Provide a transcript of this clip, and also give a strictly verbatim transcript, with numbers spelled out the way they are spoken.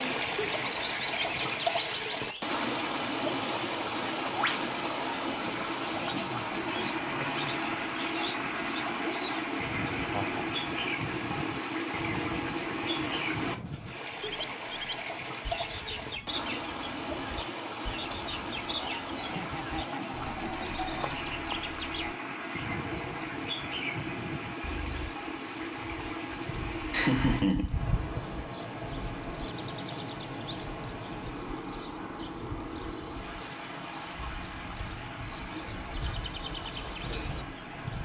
(no speech)